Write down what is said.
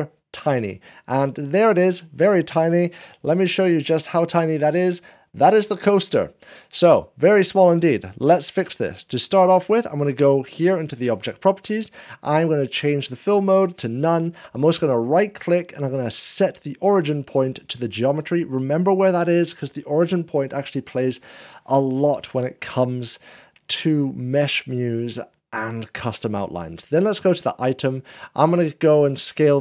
tiny. And there it is, very tiny. Let me show you just how tiny that is. That is the coaster. So, very small indeed. Let's fix this. To start off with, I'm going to go here into the object properties. I'm going to change the fill mode to none. I'm also going to right click and I'm going to set the origin point to the geometry. Remember where that is, because the origin point actually plays a lot when it comes to Mesh Muse and custom outlines. Then let's go to the item. I'm going to go and scale